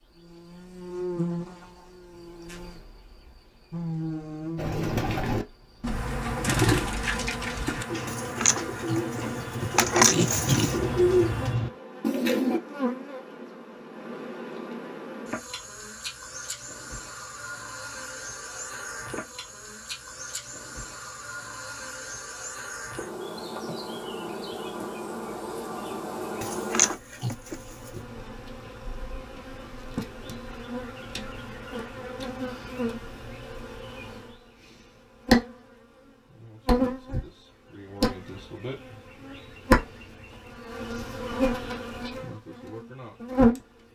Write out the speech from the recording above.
(no speech)